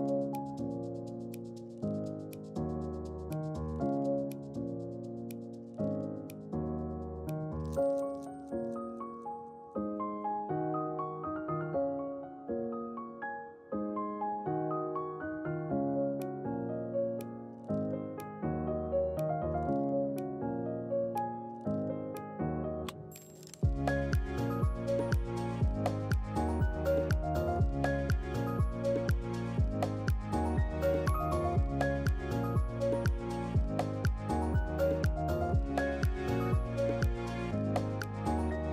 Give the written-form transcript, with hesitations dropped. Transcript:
(no speech)